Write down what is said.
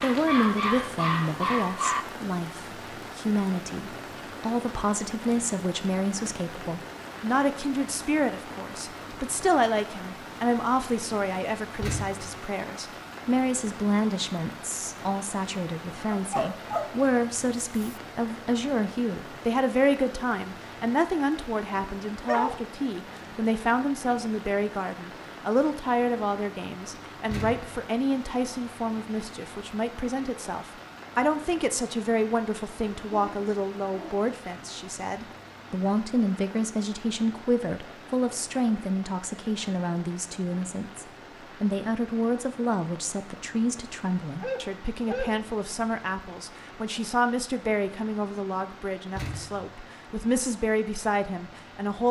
There were mingled with them, nevertheless, life, humanity, all the positiveness of which Marius was capable. Not a kindred spirit, of course, but still I like him, and I'm awfully sorry I ever criticized his prayers. Marius's blandishments, all saturated with fancy, were, so to speak, of azure hue. They had a very good time, and nothing untoward happened until after tea, when they found themselves in the berry garden, a little tired of all their games, and ripe for any enticing form of mischief which might present itself. I don't think it's such a very wonderful thing to walk a little low board fence, she said. The wanton and vigorous vegetation quivered, full of strength and intoxication around these two innocents, and they uttered words of love which set the trees to trembling. Picking a panful of summer apples, when she saw Mr. Barry coming over the log bridge and up the slope, with Mrs. Barry beside him, and a whole